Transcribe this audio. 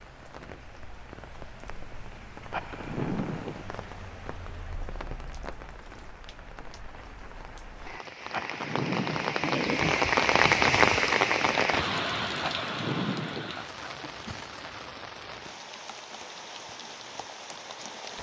(no speech)